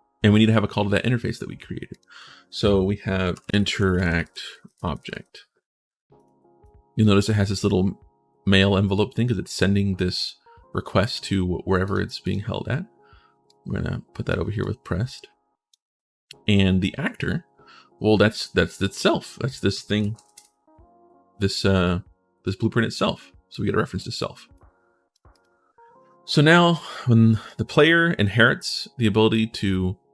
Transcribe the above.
And we need to have a call to that interface that we created. So we have interact object. You'll notice it has this little mail envelope thing because it's sending this request to wherever it's being held at. We're gonna put that over here with pressed. And the actor, well, that's itself. That's this thing, this blueprint itself. So we get a reference to self. So now when the player inherits the ability to